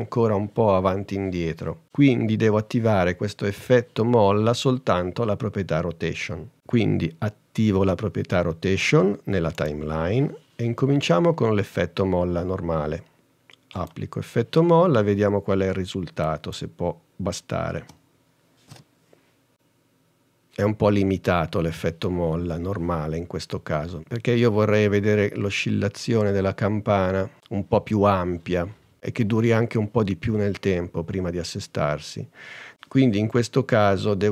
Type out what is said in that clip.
ancora un po' avanti e indietro, quindi devo attivare questo effetto molla soltanto la proprietà rotation. Quindi attivo la proprietà rotation nella timeline e incominciamo con l'effetto molla normale. Applico effetto molla, vediamo qual è il risultato, se può bastare. È un po' limitato l'effetto molla normale in questo caso, perché io vorrei vedere l'oscillazione della campana un po' più ampia e che duri anche un po' di più nel tempo prima di assestarsi. Quindi in questo caso devo